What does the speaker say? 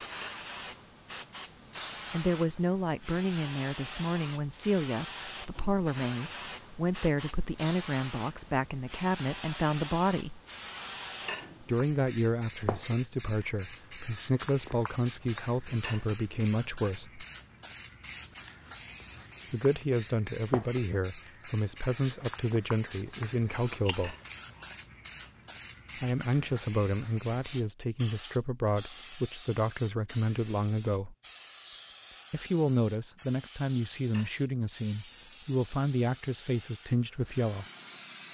And there was no light burning in there this morning when Celia, the parlour maid, went there to put the anagram box back in the cabinet and found the body. During that year after his son's departure, Prince Nicholas Bolkonsky's health and temper became much worse. The good he has done to everybody here, from his peasants up to the gentry, is incalculable. I am anxious about him and glad he is taking his trip abroad, which the doctors recommended long ago. If you will notice, the next time you see them shooting a scene, you will find the actors' faces tinged with yellow.